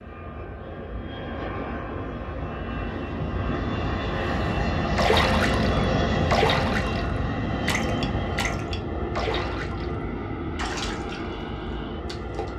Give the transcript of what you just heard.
(no speech)